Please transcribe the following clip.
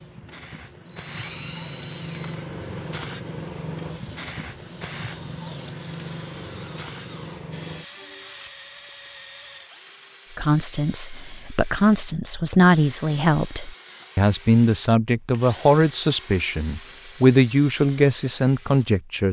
But Constance was not easily helped. He has been the subject of a horrid suspicion, with the usual guesses and conjectures